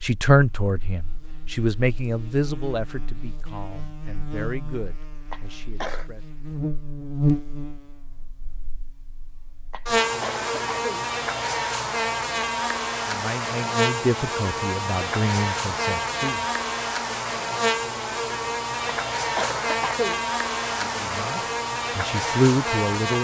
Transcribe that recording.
She turned toward him. She was making a visible effort to be calm and very good, as she expressed. She might make no difficulty about bringing Cosette to it. And she flew to a little